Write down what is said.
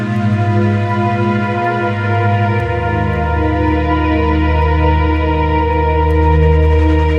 (no speech)